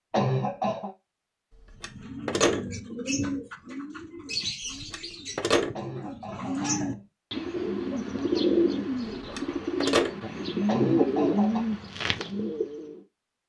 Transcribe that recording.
(no speech)